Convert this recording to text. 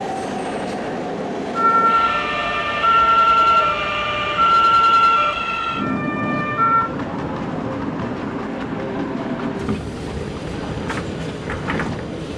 (no speech)